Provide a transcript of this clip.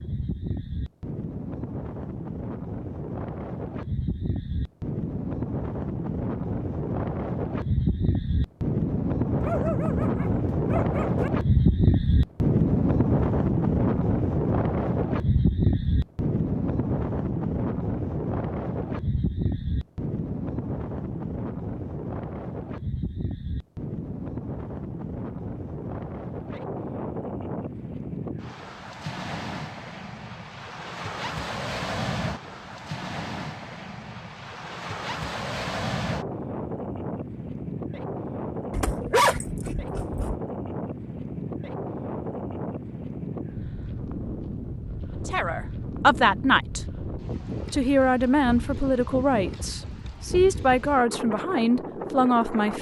Terror of that night. To hear our demand for political rights. Seized by guards from behind, flung off my